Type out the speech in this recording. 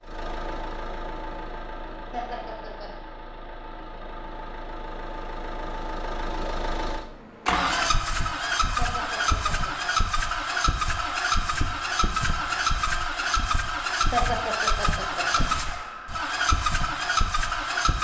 (no speech)